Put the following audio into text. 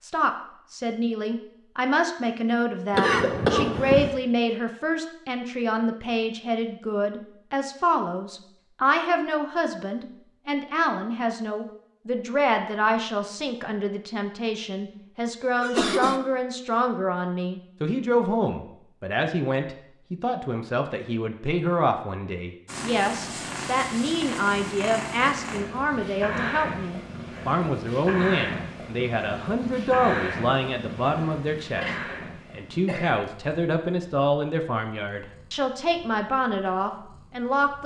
"Stop," said Neely. "I must make a note of that." She gravely made her first entry on the page headed "Good," as follows: "I have no husband, and Alan has no—" The dread that I shall sink under the temptation has grown stronger and stronger on me. So he drove home, but as he went, he thought to himself that he would pay her off one day. Yes, that mean idea of asking Armadale to help me. The farm was their own land. They had $100 lying at the bottom of their chest, and 2 cows tethered up in a stall in their farmyard. Shall take my bonnet off and lock